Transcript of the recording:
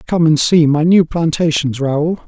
Come and see my new plantations, Raoul.